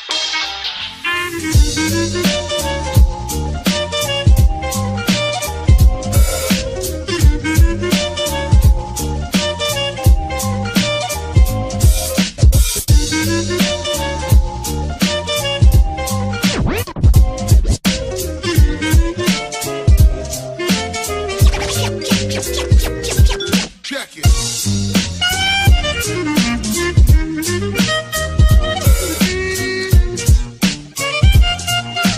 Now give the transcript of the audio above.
(no speech)